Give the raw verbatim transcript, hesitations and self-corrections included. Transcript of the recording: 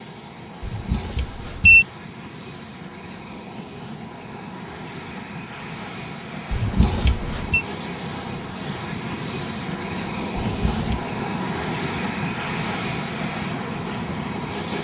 (no speech)